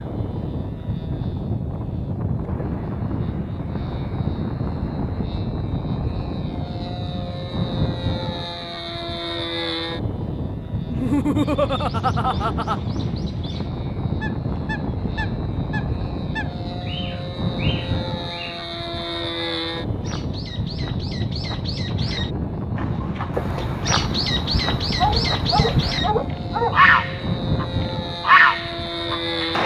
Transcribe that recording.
(no speech)